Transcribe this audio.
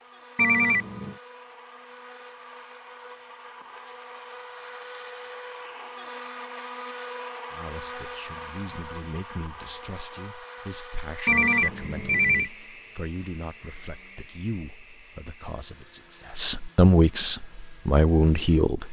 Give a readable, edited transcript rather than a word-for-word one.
Malice that should reasonably make me distrust you. His passion is detrimental to me, for you do not reflect that you are the cause of its success. Some weeks, my wound healed.